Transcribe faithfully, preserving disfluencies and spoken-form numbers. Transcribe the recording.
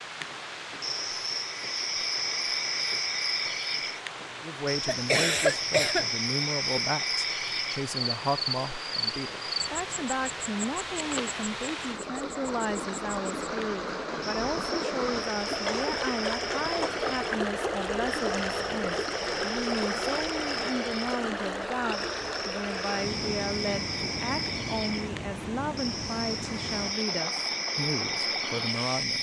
Give way to the noiseless flight of innumerable bats, chasing the hawk moth and beetle. Bats and bats not only completely tranquilizes our spirit, but also shows us where our highest happiness or blessedness is, being solely in the knowledge of God, whereby we are led to act only as love and piety shall lead us. News for the Marauders.